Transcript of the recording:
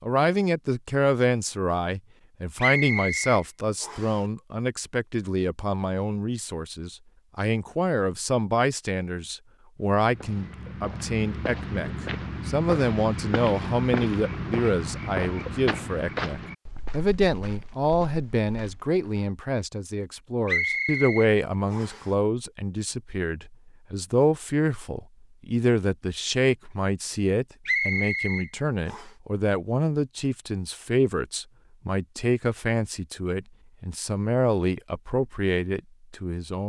Arriving at the caravanserai and finding myself thus thrown unexpectedly upon my own resources, I inquire of some bystanders where I can obtain ekmek. Some of them want to know how many liras I will give for ekmek. Evidently, all had been as greatly impressed as the explorers. He hid away among his clothes and disappeared, as though fearful either that the sheikh might see it and make him return it, or that one of the chieftain's favorites might take a fancy to it and summarily appropriate it to his own